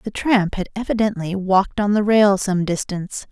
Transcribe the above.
The tramp had evidently walked on the rail some distance,